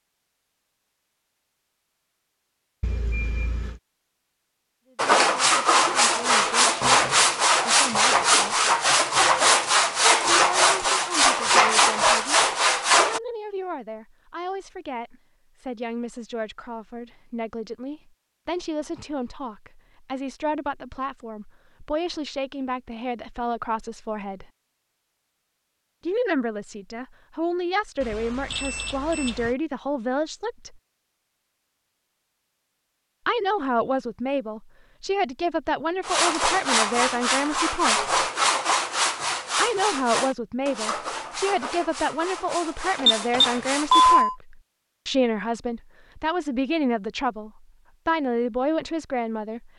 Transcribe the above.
There. I always forget, said young Mrs. George Crawford, negligently. Then she listened to him talk, as he strode about the platform, boyishly shaking back the hair that fell across his forehead. Do you remember, Lisita, how only yesterday we remarked how squalid and dirty the whole village looked? I know how it was with Mabel. She had to give up that wonderful old apartment of theirs on Gramercy Park. I know how it was with Mabel. She had to give up that wonderful old apartment of theirs on Gramercy Park. She and her husband. That was the beginning of the trouble. Finally, the boy went to his grandmother,